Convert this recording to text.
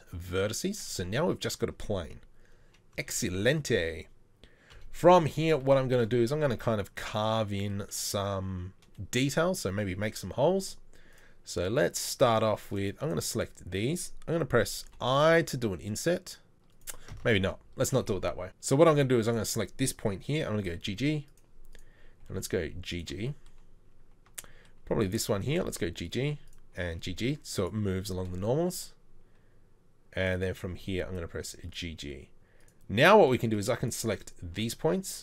vertices. So now we've just got a plane. Excelente. From here, what I'm going to do is I'm going to kind of carve in some details. So maybe make some holes. So let's start off with, I'm going to select these. I'm going to press I to do an inset. Maybe not. Let's not do it that way. So what I'm going to do is I'm going to select this point here. I'm going to go GG. And let's go GG. Probably this one here. Let's go GG and GG. So it moves along the normals. And then from here, I'm going to press GG. Now what we can do is I can select these points